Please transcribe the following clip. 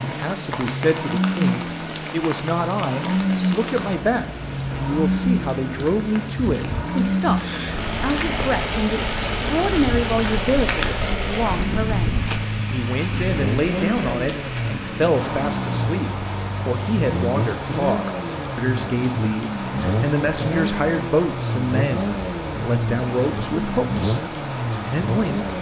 Hassebu said to the king, "It was not I. Look at my back. You will see how they drove me to it." He stopped, out of breath from the extraordinary volubility of Wang Harangue. He went in and lay down on it and fell fast asleep, for he had wandered far. Orders gave leave, and the messengers hired boats and men, and let down ropes with hooks. And at length